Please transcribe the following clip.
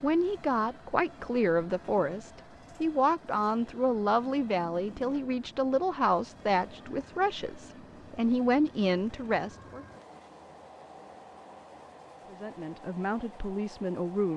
When he got quite clear of the forest, he walked on through a lovely valley till he reached a little house thatched with rushes, and he went in to rest for presentment of Mounted Policeman O'Roon.